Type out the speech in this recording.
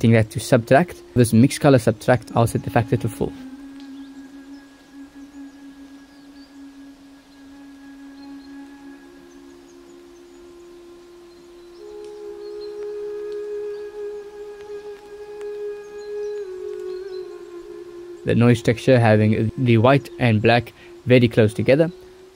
that to subtract this mixed color, subtract, I'll set the factor to full. The noise texture having the white and black very close together.